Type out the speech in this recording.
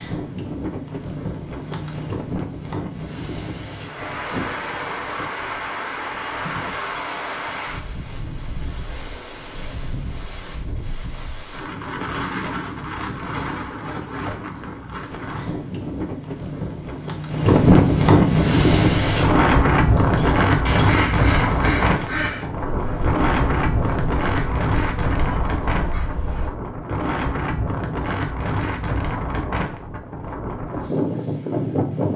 (no speech)